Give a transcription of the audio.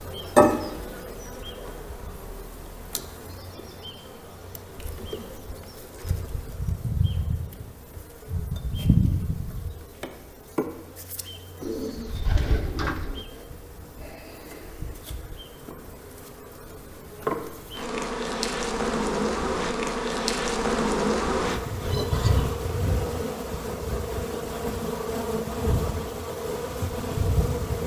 (no speech)